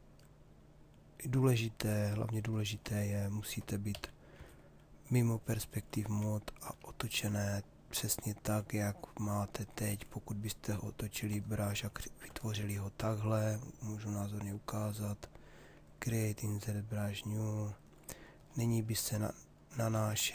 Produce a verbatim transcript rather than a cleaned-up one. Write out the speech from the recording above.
Důležité, hlavně důležité je, musíte být mimo perspektiv mod a otočené přesně tak, jak máte teď. Pokud byste ho otočili brush a vytvořili ho takhle, můžu názorně ukázat, create insert brush new, nyní by se na, nanášel